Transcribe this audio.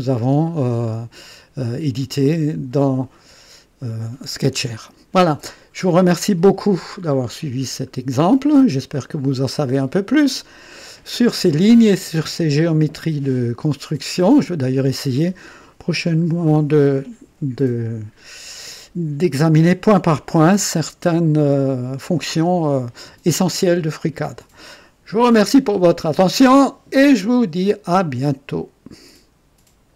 Nous avons édité dans Sketcher. Voilà, je vous remercie beaucoup d'avoir suivi cet exemple. J'espère que vous en savez un peu plus sur ces lignes et sur ces géométries de construction. Je vais d'ailleurs essayer prochainement d'examiner point par point certaines fonctions essentielles de FreeCAD. Je vous remercie pour votre attention et je vous dis à bientôt.